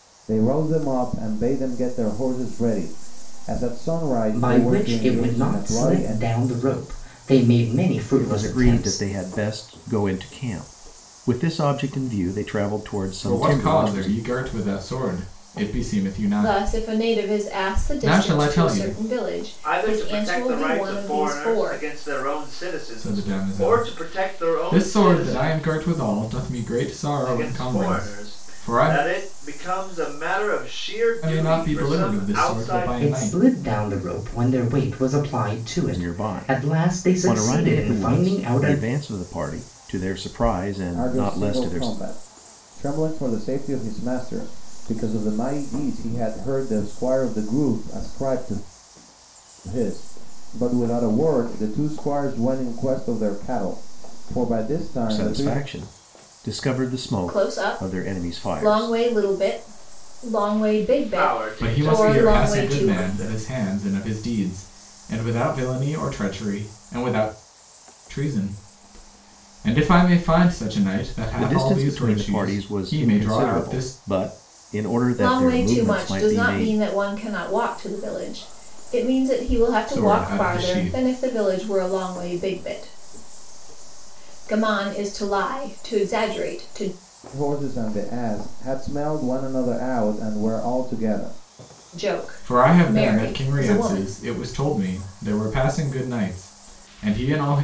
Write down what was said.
They rose them up and bade them get their horses ready. As at sunrise, by which it would not slip down the rope, they made many fruitless attempts. It was agreed that they had best go into camp. With this object in view, they traveled towards some timber. For what cause are ye girt with that sword? It beseemeth you not. Thus, if a native is asked the distance to a certain village, his answer will be one of these four. Against their own citizens, or to protect their own This sword that I am girt withal doth me great sorrow and cumbrance. For that it becomes a matter of sheer duty. I may not be delivered of this sword but by night. It slid down the rope when their weight was applied to it. Nearby. At last they succeeded in finding out the advance of the party, to their surprise and not less to their combat. Trembling for the safety of his master, because of the mighty deeds he had heard the squire of the Grove ascribe to his. But without a word, the two squires went in quest of their cattle, for by this time satisfaction discovered the smoke of their enemy's fires. Long way, little bit. Long way, big bit. But he must be a passing good man of his hands and of his deeds, and without villainy or treachery, and without treason. And if I may find such a knight that hath all these virtues, he may draw out this. But in order that long way too much does not mean that one cannot walk to the village. It means that he will have to walk farther than if the village were a long way big bit. Gaman is to lie, to exaggerate, to... The horses and the ass had smelled one another out and were all together. Joke. For I have been at King Rience's, it was told me, there were passing good knights, and he and all